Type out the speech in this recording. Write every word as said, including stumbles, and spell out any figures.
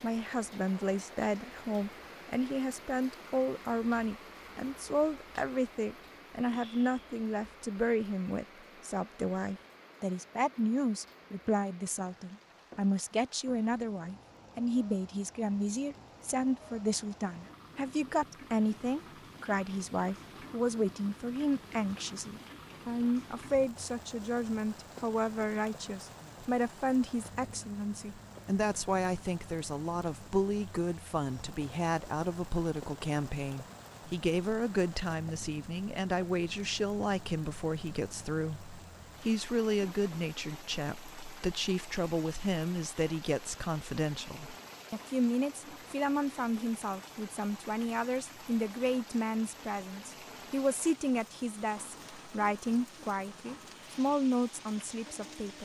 My husband lays dead at home, and he has spent all our money and sold everything, and I have nothing left to bury him with," sobbed the wife. "That is bad news," replied the Sultan. "I must get you another wife," and he bade his Grand Vizier send for the Sultana. "Have you got anything?" cried his wife, who was waiting for him anxiously. "I'm afraid such a judgment, however righteous, might offend His Excellency. And that's why I think there's a lot of bully good fun to be had out of a political campaign. He gave her a good time this evening, and I wager she'll like him before he gets through. He's really a good-natured chap. The chief trouble with him is that he gets confidential." In a few minutes, Philammon found himself with some twenty others in the great man's presence. He was sitting at his desk, writing quietly small notes on slips of paper.